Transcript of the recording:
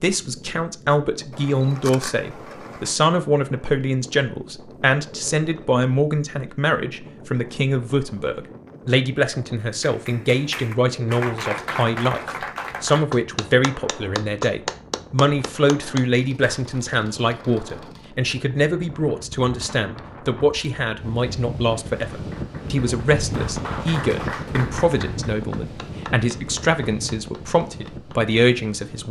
This was Count Albert Guillaume d'Orsay, the son of one of Napoleon's generals, and descended by a morganatic marriage from the King of Württemberg. Lady Blessington herself engaged in writing novels of high life, some of which were very popular in their day. Money flowed through Lady Blessington's hands like water, and she could never be brought to understand that what she had might not last forever. He was a restless, eager, improvident nobleman, and his extravagances were prompted by the urgings of his